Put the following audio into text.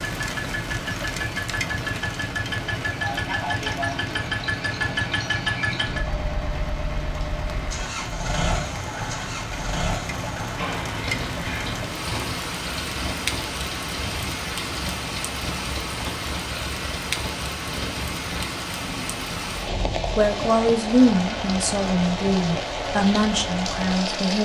Where quarries loom in solemn gloom, a mansion crowns the hill.